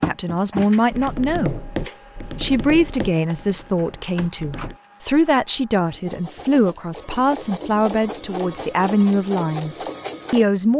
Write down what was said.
Captain Osborne might not know. She breathed again as this thought came to her. Through that she darted and flew across paths and flower beds towards the avenue of limes. He owes more